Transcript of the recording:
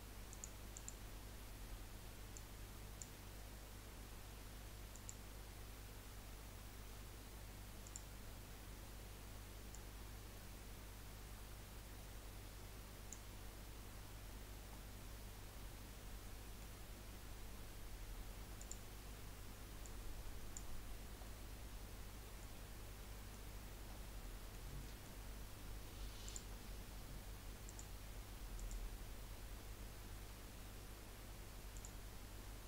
(no speech)